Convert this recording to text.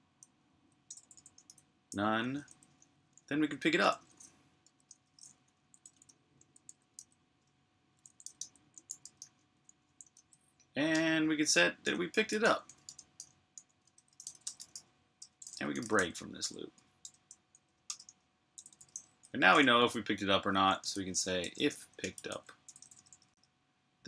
None. Then we can pick it up. And we can set that we picked it up. And we can break from this loop. And now we know if we picked it up or not, so we can say if picked up.